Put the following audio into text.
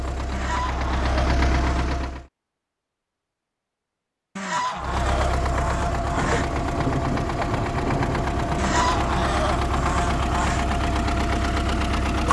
(no speech)